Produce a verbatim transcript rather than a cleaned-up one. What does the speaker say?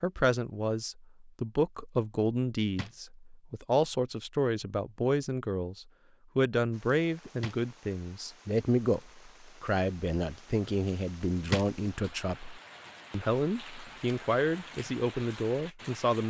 Her present was the Book of Golden Deeds, with all sorts of stories about boys and girls who had done brave and good things. "Let me go," cried Bernard, thinking he had been drawn into a trap. "Helen?" he inquired as he opened the door and saw the